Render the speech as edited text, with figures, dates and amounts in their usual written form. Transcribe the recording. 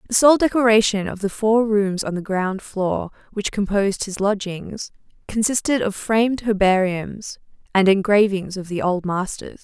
The sole decoration of the 4 rooms on the ground floor, which composed his lodgings, consisted of framed herbariums and engravings of the old masters.